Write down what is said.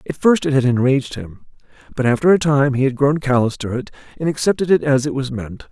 At first it had enraged him, but after a time he had grown callous to it and accepted it as it was meant.